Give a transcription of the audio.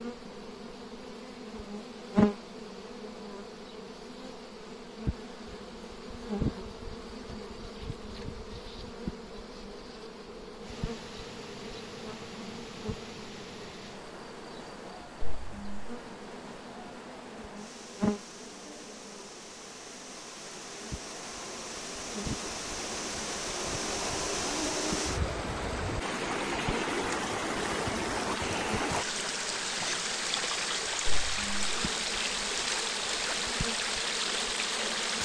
(no speech)